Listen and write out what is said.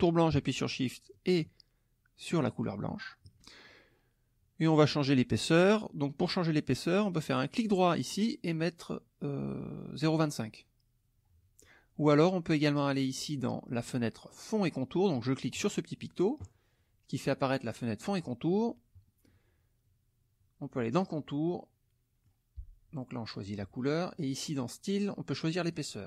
tour blanc, j'appuie sur Shift et sur la couleur blanche. Et on va changer l'épaisseur. Donc pour changer l'épaisseur, on peut faire un clic droit ici et mettre 0,25. Ou alors on peut également aller ici dans la fenêtre fond et contour. Donc je clique sur ce petit picto qui fait apparaître la fenêtre fond et contour. On peut aller dans contour. Donc là on choisit la couleur. Et ici dans style, on peut choisir l'épaisseur.